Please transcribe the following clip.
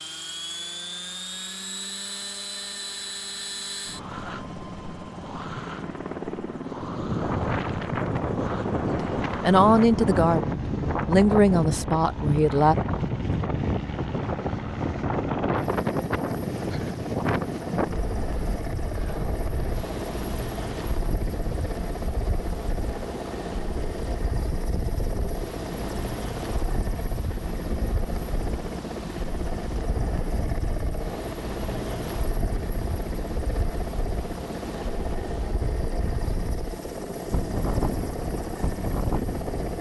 And on into the garden, lingering on the spot where he had left.